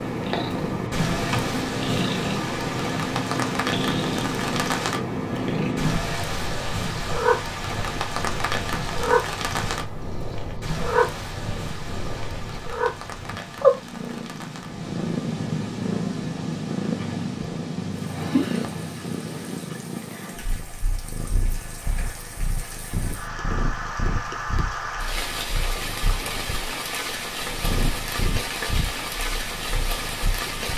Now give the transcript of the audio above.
(no speech)